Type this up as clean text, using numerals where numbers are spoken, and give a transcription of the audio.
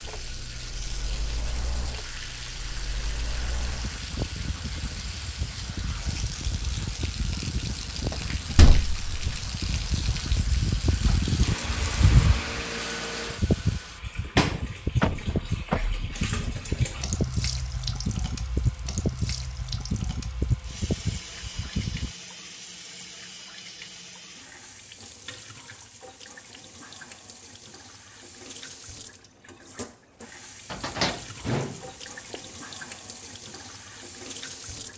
(no speech)